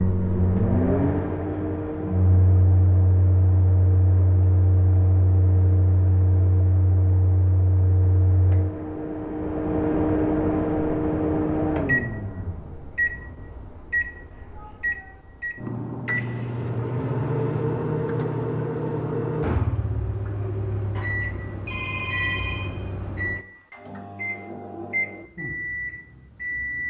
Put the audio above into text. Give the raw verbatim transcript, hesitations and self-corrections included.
(no speech)